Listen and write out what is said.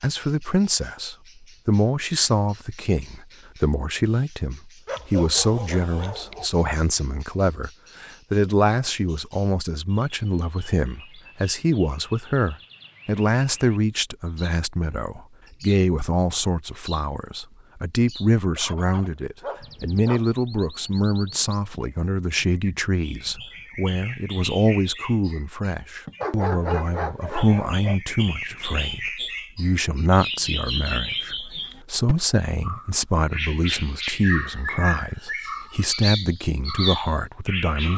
As for the Princess, the more she saw of the King, the more she liked him. He was so generous, so handsome and clever, that at last she was almost as much in love with him as he was with her. At last they reached a vast meadow, gay with all sorts of flowers. A deep river surrounded it, and many little brooks murmured softly under the shady trees, where it was always cool and fresh. "You are a rival of whom I am too much afraid. You shall not see our marriage." So saying, in spite of Bellisimo's tears and cries, he stabbed the King to the heart with a diamond